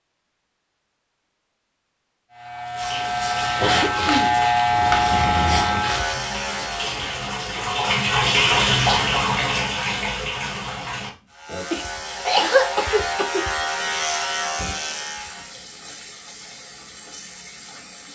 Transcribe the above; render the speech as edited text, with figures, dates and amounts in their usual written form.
(no speech)